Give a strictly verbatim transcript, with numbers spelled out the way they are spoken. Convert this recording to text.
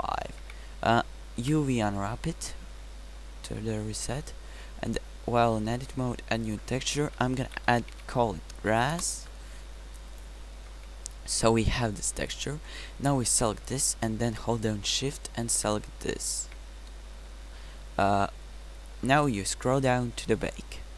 five. Uh, U V unwrap it to the reset, and while in edit mode, add new texture. I'm gonna add call it grass. So we have this texture. Now we select this and then hold down shift and select this. Uh, now you scroll down to the bake.